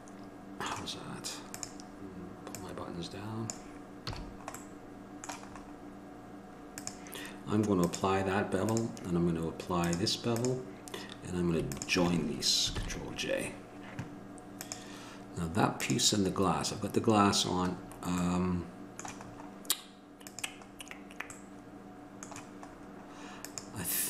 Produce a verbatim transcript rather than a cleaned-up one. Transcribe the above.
How's that? Pull my buttons down. I'm going to apply that bevel, and I'm going to apply this bevel, and I'm going to join these, Control J. Now that piece in the glass, I've got the glass on. Um, I